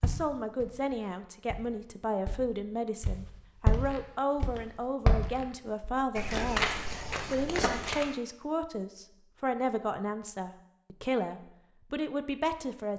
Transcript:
I sold my goods anyhow to get money to buy her food and medicine. I wrote over and over again to her father for help, but he mustn't change his quarters, for I never got an answer. I'd kill her, but it would be better for her